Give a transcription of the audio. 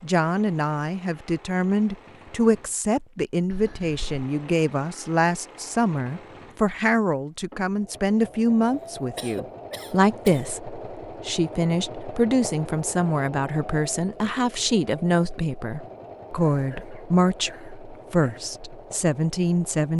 John and I have determined to accept the invitation you gave us last summer for Harold to come and spend a few months with you. Like this, she finished, producing from somewhere about her person a half-sheet of notepaper. Cord, March 1st, 1770.